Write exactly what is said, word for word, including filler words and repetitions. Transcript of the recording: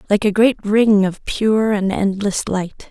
like a great ring of pure and endless light.